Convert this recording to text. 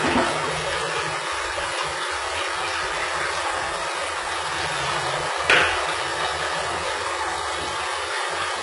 (no speech)